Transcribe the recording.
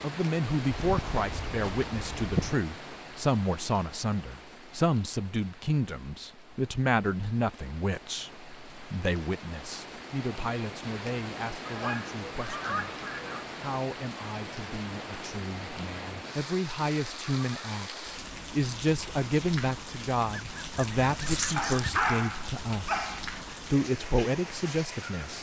Of the men who before Christ bear witness to the truth, some were sawn asunder, some subdued kingdoms, it mattered nothing which. They witness. Neither Pilate nor they ask the one true question, how am I to be a true man? Every highest human act is just a giving back to God of that which he first gave to us. Through its poetic suggestiveness,